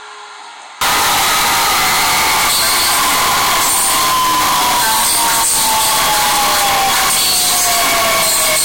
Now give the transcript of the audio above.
(no speech)